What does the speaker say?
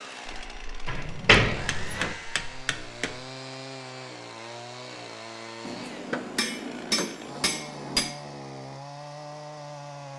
(no speech)